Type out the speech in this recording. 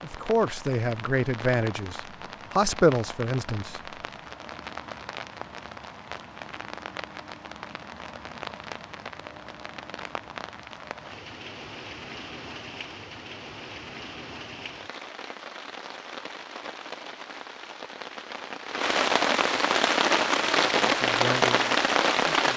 Of course they have great advantages. Hospitals, for instance.